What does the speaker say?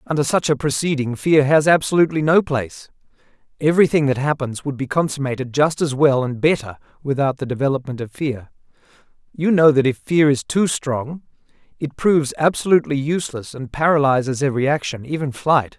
Under such a proceeding, fear has absolutely no place. Everything that happens would be consummated just as well and better without the development of fear. You know that if fear is too strong, it proves absolutely useless and paralyzes every action, even flight.